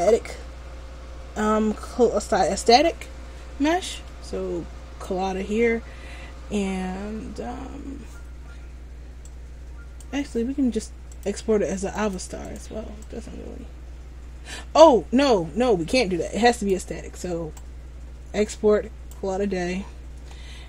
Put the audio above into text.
static mesh, so collada here, and actually we can just export it as an Avastar as well. It doesn't really. Oh no, we can't do that. It has to be a static. So export collada day,